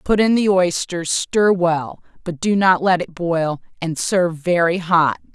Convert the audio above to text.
Put in the oysters, stir well, but do not let it boil, and serve very hot.